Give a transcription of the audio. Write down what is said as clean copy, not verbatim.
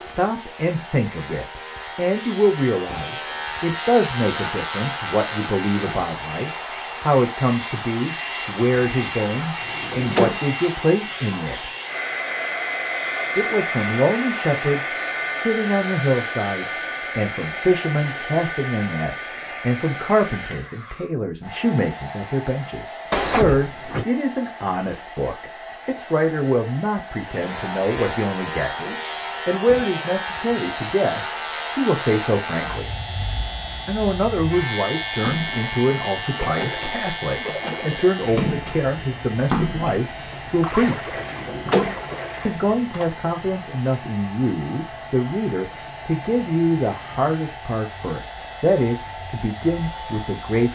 Stop and think a bit, and you will realize it does make a difference what you believe about life, how it comes to be, where it is going, and what is your place in it. It was from lonely shepherds sitting on the hillside, and from fishermen casting their nets, and from carpenters and tailors and shoemakers at their benches. Third, it is an honest book. Its writer will not pretend to know what he only guesses, and where it is necessary to guess, he will say so frankly. I know another whose wife turned into an ultra-pious Catholic and turned over the care of his domestic life to a priest. He's going to have confidence enough in you, the reader, to give you the hardest part first. That is, to begin with the great